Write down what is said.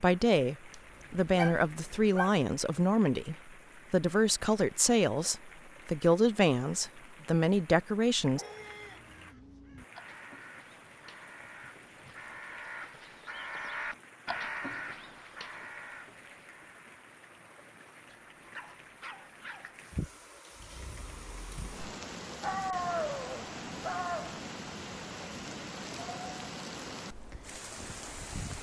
By day, the banner of the 3 Lions of Normandy, the diverse colored sails, the gilded vans, the many decorations.